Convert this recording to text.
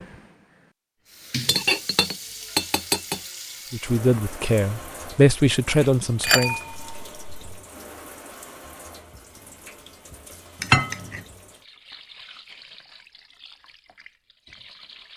which we did with care, lest we should tread on some strange.